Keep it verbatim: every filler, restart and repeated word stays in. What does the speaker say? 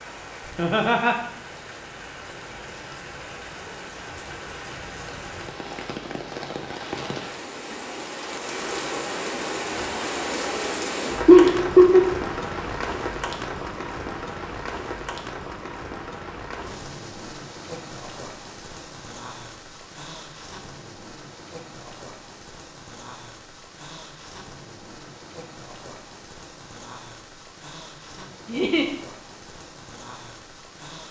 (no speech)